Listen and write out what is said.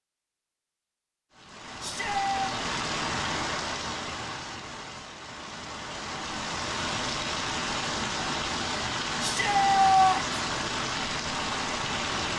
(no speech)